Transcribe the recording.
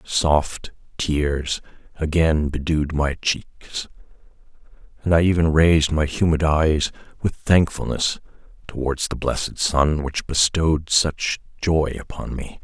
Soft tears again bedewed my cheeks, and I even raised my humid eyes with thankfulness towards the blessed sun which bestowed such joy upon me.